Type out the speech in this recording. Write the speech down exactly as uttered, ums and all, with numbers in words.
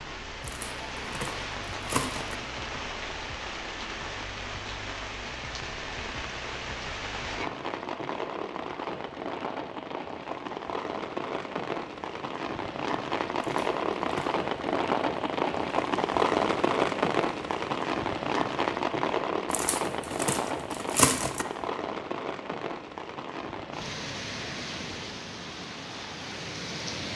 (no speech)